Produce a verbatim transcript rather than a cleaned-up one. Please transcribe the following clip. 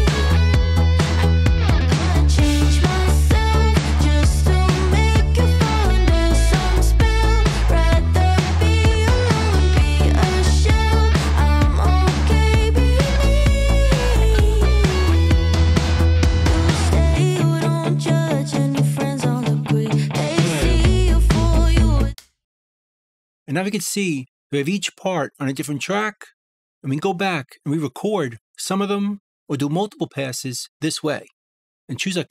And now we can see we have each part on a different track, and we can go back and we record some of them or do multiple passes this way and choose a